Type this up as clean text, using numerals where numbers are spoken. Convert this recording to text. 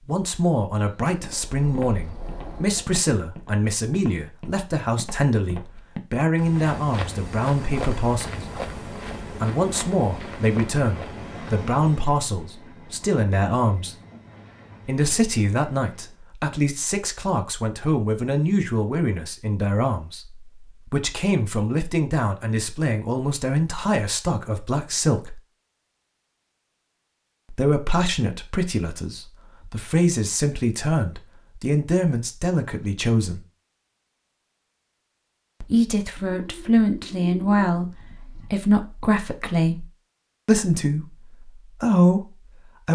Once more on a bright spring morning, Miss Priscilla and Miss Amelia left the house tenderly, bearing in their arms the brown paper parcels. And once more they returned, the brown parcels still in their arms. In the city that night, at least 6 clerks went home with an unusual weariness in their arms, which came from lifting down and displaying almost their entire stock of black silk. They were passionate, pretty letters, the phrases simply turned, the endearments delicately chosen. Edith wrote fluently and well, if not graphically. Listen to, oh, I